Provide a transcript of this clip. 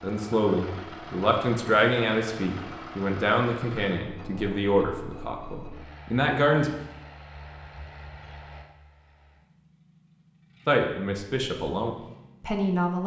Then slowly, reluctance dragging at his feet, he went down the companion to give the order for the cockboat. In that garden's sight, and Miss Bishop alone. Penny novelette.